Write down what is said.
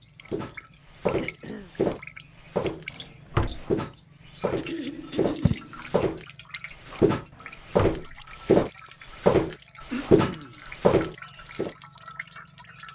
(no speech)